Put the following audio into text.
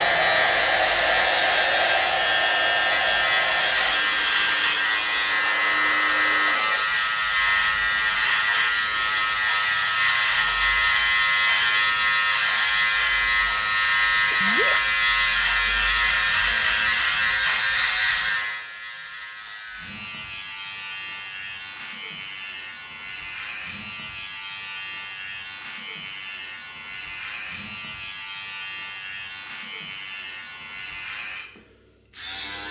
(no speech)